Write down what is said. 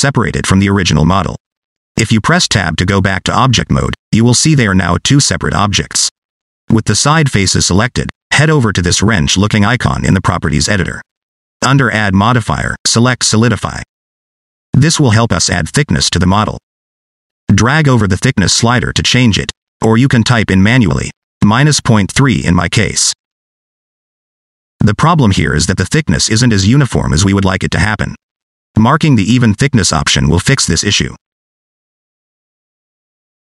separated from the original model. If you press Tab to go back to object mode, you will see they are now 2 separate objects. With the side faces selected, head over to this wrench-looking icon in the Properties editor. Under Add Modifier, select Solidify. This will help us add thickness to the model. Drag over the thickness slider to change it, or you can type in manually, -0.3 in my case. The problem here is that the thickness isn't as uniform as we would like it to happen. Marking the even thickness option will fix this issue.